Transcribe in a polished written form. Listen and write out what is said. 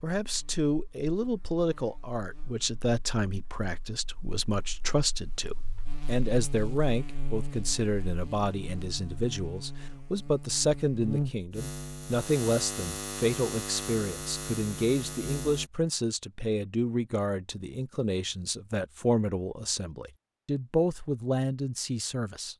perhaps too a little political art, which at that time he practiced, was much trusted to. And as their rank, both considered in a body and as individuals, was but the second in the kingdom, nothing less than fatal experience could engage the English princes to pay a due regard to the inclinations of that formidable assembly. Did both with land and sea service.